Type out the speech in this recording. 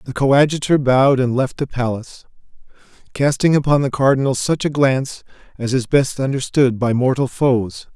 The coadjutor bowed and left the palace, casting upon the cardinal such a glance as is best understood by mortal foes,